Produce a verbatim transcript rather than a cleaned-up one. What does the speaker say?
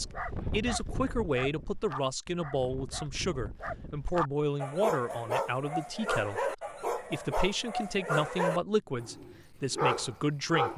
It is a quicker way to put the rusk in a bowl with some sugar and pour boiling water on it out of the tea kettle. If the patient can take nothing but liquids, this makes a good drink